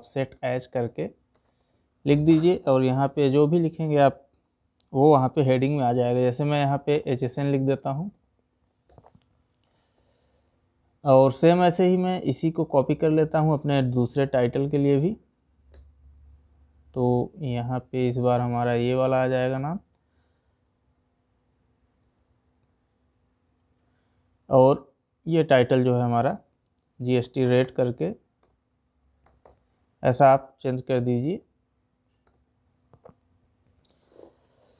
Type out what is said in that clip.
Set as करके लिख दीजिए और यहाँ पे जो भी लिखेंगे आप वो वहाँ पे हेडिंग में आ जाएगा। जैसे मैं यहाँ पे HSN लिख देता हूँ और सेम ऐसे ही मैं इसी को कॉपी कर लेता हूँ अपने दूसरे टाइटल के लिए भी। तो यहाँ पे इस बार हमारा ये वाला आ जाएगा नाम और ये टाइटल जो है हमारा GST रेट करके ऐसा आप चेंज कर दीजिए।